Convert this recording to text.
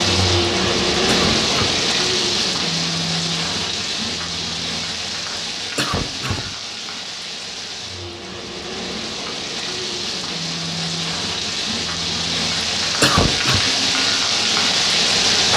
(no speech)